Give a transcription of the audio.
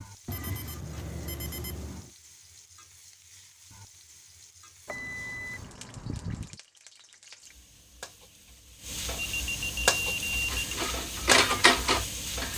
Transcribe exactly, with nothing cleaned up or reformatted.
(no speech)